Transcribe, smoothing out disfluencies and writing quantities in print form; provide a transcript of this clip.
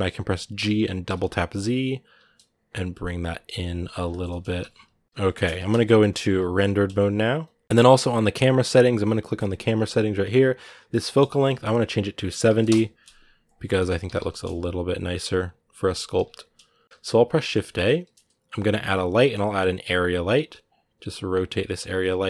I can press G and double tap Z and bring that in a little bit. Okay, I'm going to go into rendered mode now. And then also on the camera settings, I'm going to click on the camera settings right here. This focal length, I want to change it to 70 because I think that looks a little bit nicer for a sculpt. So I'll press Shift A. I'm going to add a light and I'll add an area light. Just rotate this area light